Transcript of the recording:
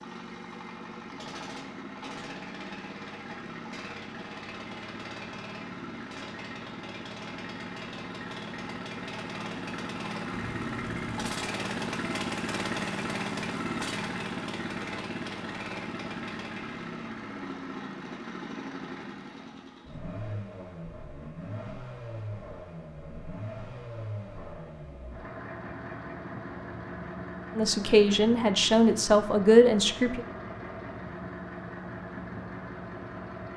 This occasion had shown itself a good and scrupulous